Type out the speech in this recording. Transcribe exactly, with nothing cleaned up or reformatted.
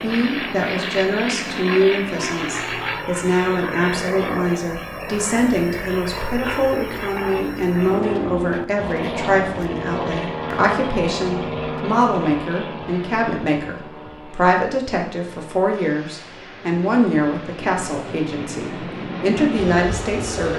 He that was generous to munificence is now an absolute miser, descending to the most pitiful economy and moaning over every trifling outlay. Occupation, model maker and cabinet maker. Private detective for four years and one year with the Castle Agency. Entered the United States Service